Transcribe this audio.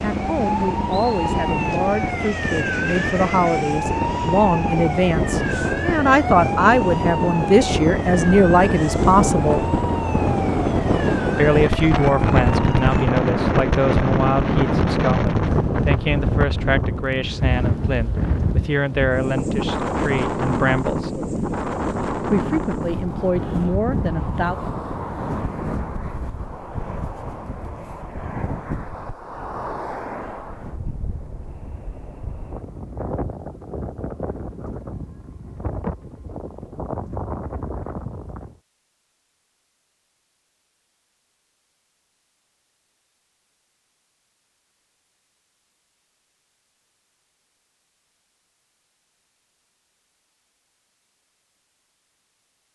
At home, we always have a large fruit cake made for the holidays, long in advance, and I thought I would have one this year as near like it as possible. Barely a few dwarf plants could now be noticed, like those on the wild heaths of Scotland. Then came the first tract of greyish sand and flint, with here and there a lentisk tree and brambles. We frequently employed more than 1,000.